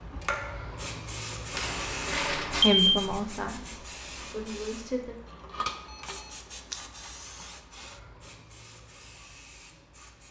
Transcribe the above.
Hermosa. Por vostede.